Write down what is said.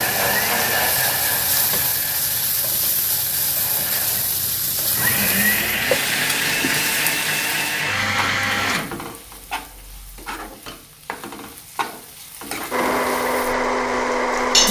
(no speech)